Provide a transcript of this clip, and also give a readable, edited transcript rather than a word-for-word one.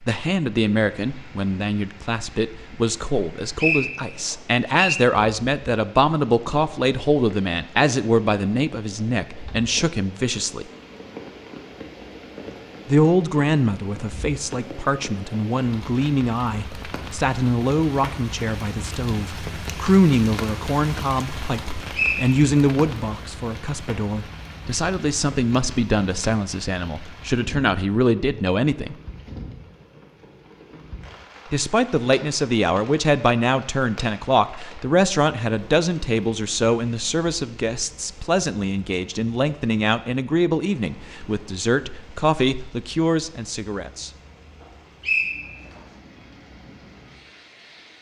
The hand of the American, when Lanyard clasped it, was cold as ice, and as their eyes met, that abominable cough laid hold of the man, as it were by the nape of his neck, and shook him viciously. The old grandmother, with a face like parchment and one gleaming eye, sat in a low rocking chair by the stove, crooning over a corncob pipe, and using the wood box for a cuspidor. Decidedly something must be done to silence this animal, should it turn out he really did know anything. Despite the lateness of the hour, which had by now turned 10 o'clock, the restaurant had a dozen tables or so in the service of guests pleasantly engaged in lengthening out an agreeable evening, with dessert, coffee, liqueurs, and cigarettes.